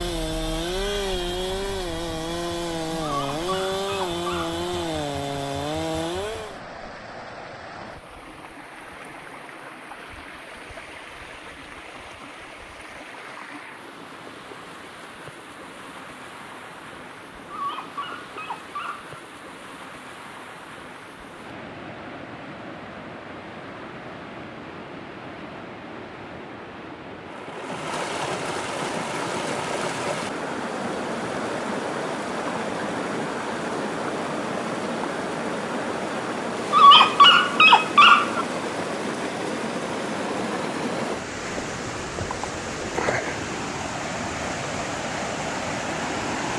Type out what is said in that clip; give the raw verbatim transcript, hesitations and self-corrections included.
(no speech)